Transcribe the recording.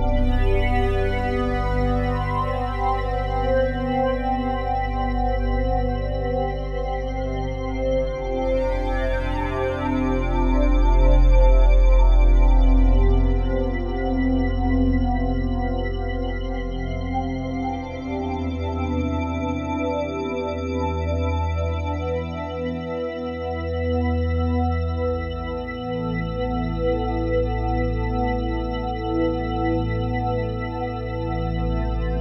(no speech)